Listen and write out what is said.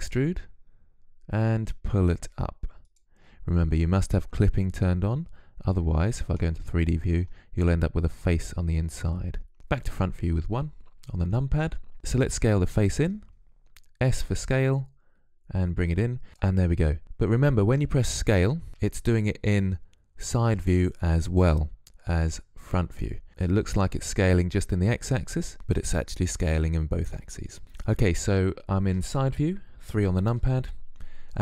extrude and pull it up. Remember, you must have clipping turned on, otherwise if I go into 3D view you'll end up with a face on the inside. Back to front view with 1 on the numpad. So let's scale the face in, S for scale, and bring it in, and there we go. But remember, when you press scale, it's doing it in side view as well as front view. It looks like it's scaling just in the x-axis, but it's actually scaling in both axes. Okay, so I'm in side view, 3 on the numpad,